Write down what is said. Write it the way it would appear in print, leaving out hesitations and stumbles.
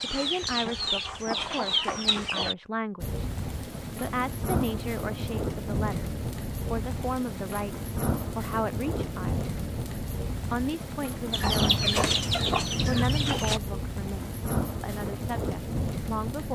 The pagan Irish books were of course written in the Irish language, but as to the nature or shape of the letter, or the form of the writing, or how it reached Ireland, on these points we have no information, for none of the old books were made, another subject, long before